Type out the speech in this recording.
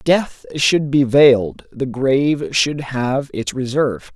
Death should be veiled. The grave should have its reserve.